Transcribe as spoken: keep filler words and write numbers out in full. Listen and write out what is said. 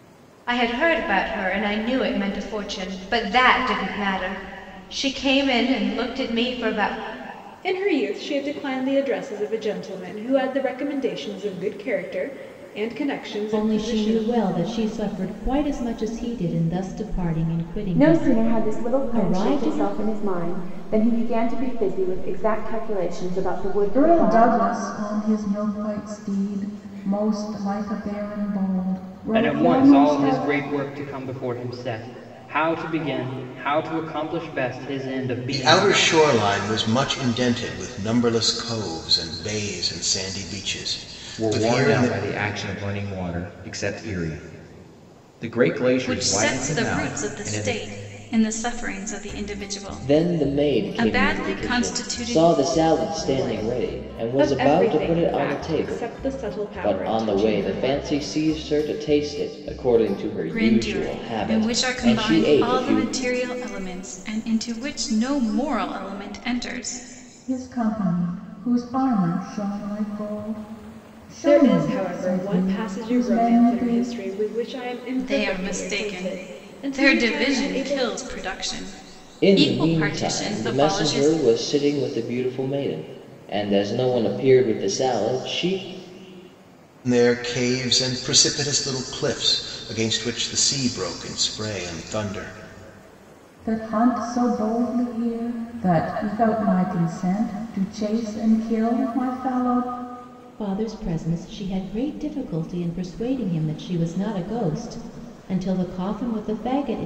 I had heard about her, and I knew it meant a fortune, but that didn't matter. She came in and looked at me for about... In her youth she had declined the addresses of a gentleman who had the recommendations of good character and connections. Only she knew well that she suffered quite as much as he did in thus departing and quitting No her. Sooner had this little plan shaped itself in his mind than he began to be busy with exact calculations about the wood. Earl Douglas on his milk-white steed, most like a barren bold. And at once all his great work to come before him set. How to begin, how to accomplish best his end of being. The outer shoreline was much indented with numberless coves and bays and sandy beaches. Were worn down by the action of running water, except Erie. The great glaciers widened the roots of the state in the sufferings of the individual. Then the maid came a badly constituted saw the salad standing ready, and was about to put it on the table. The but on the way the fancy seized her to taste it, according to her usual habit, in which are combined all the material elements, and into which no moral element enters. His company, whose armor shone like gold. There is, however, one passage of romance in history with which I am imperfectly They are mistaken. Their division kills production. In Equal the meantime, the messenger was sitting with the beautiful maiden, and as no one appeared with the salad, she... There caves and precipitous little cliffs, against which the sea broke in spray and thunder. That hunt so boldly here, that without my consent, to chase and kill my fellow... Father's presence, she had great difficulty in persuading him that she was not a ghost, until the coffin with the faggot